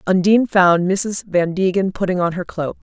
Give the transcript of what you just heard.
Undine found Mrs. Van Degen putting on her cloak.